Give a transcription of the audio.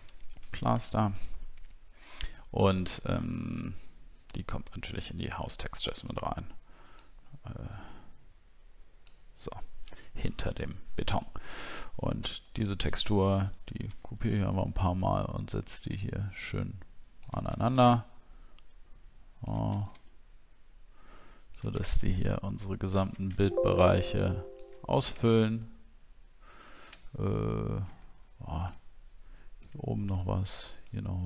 Plaster. Und die kommt natürlich in die House-Textures mit rein. So, hinter dem Beton. Und diese Textur, die kopiere ich aber ein paar Mal und setze die hier schön aneinander. So, dass die hier unsere gesamten Bildbereiche ausfüllen. Hier oben noch was, hier noch